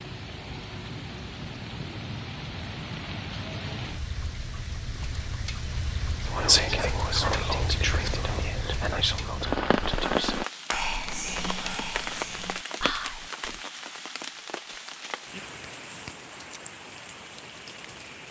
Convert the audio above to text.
Once everything was willing to treat it in the end, and I shall not have to do so.